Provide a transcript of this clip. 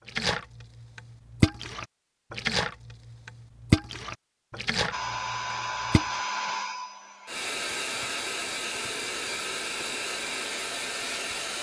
(no speech)